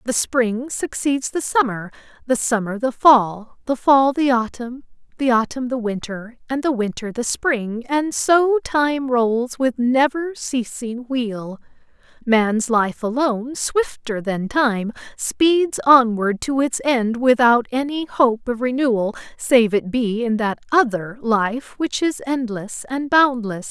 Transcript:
The spring succeeds the summer the fall the autumn the winter, and the winter the spring, and so time rolls with never-ceasing wheel. Man's life alone, swifter than time, speeds onward to its end without any hope of renewal, save it be in that other life which is endless and boundless.